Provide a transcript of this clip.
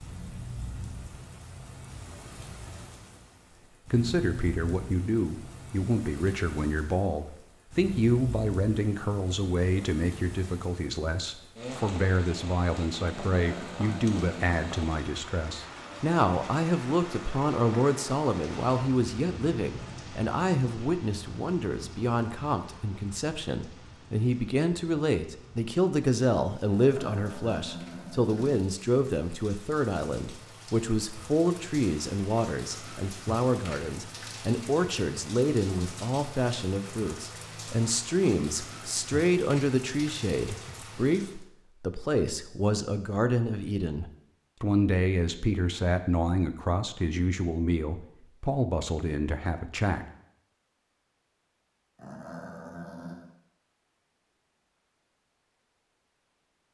Consider, Peter, what you do. You won't be richer when you're bald. Think you, by rending curls away to make your difficulties less? Forbear this violence, I pray. You do but add to my distress. Now I have looked upon our Lord Solomon while he was yet living, and I have witnessed wonders beyond compt and conception. And he began to relate, they killed the gazelle and lived on her flesh, till the winds drove them to a third island, which was full of trees and waters, and flower gardens, and orchards laden with all fashion of fruits, and streams strayed under the tree shade. Brief, the place was a Garden of Eden. One day, as Peter sat gnawing a crust, his usual meal, Paul bustled in to have a chat.